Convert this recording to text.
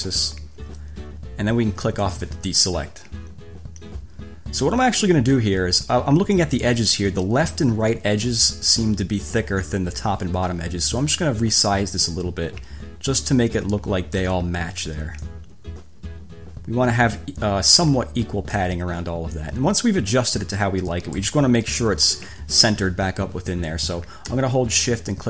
and then we can click off it to deselect. So what I'm actually going to do here is, I'm looking at the edges here. The left and right edges seem to be thicker than the top and bottom edges, so I'm just going to resize this a little bit, just to make it look like they all match there. We want to have somewhat equal padding around all of that. And once we've adjusted it to how we like it, we just want to make sure it's centered back up within there. So I'm going to hold Shift and click